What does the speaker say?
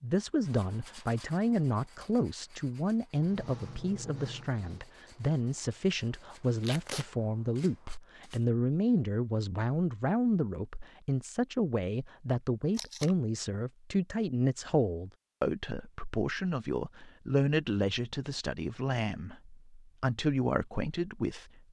This was done by tying a knot close to one end of a piece of the strand, then sufficient was left to form the loop, and the remainder was wound round the rope in such a way that the weight only served to tighten its hold. Devote a proportion of your learned leisure to the study of Lamb, until you are acquainted with